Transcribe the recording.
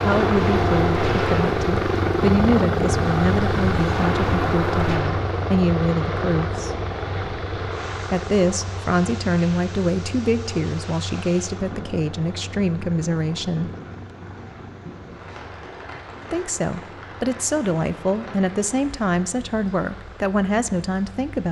how it would be food he could not keep, but he knew that this would inevitably be tragically proof to him, and he awaited the proofs. At this, Phronsie turned and wiped away 2 big tears while she gazed up at the cage in extreme commiseration. Think so, but it's so delightful, and at the same time such hard work, that one has no time to think about it.